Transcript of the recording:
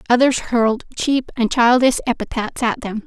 Others hurled cheap and childish epithets at them.